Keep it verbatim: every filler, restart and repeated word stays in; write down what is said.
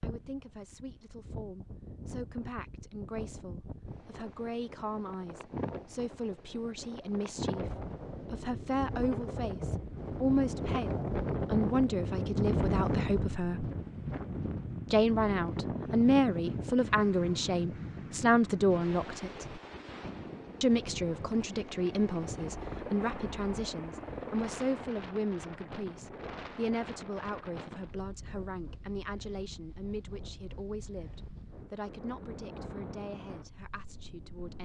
I would think of her sweet little form, so compact and graceful, of her grey, calm eyes, so full of purity and mischief, of her fair oval face, almost pale, and wonder if I could live without the hope of her. Jane ran out, and Mary, full of anger and shame, slammed the door and locked it. A mixture of contradictory impulses and rapid transitions, and was so full of whims and caprice, the inevitable outgrowth of her blood, her rank, and the adulation amid which she had always lived, that I could not predict for a day ahead her attitude toward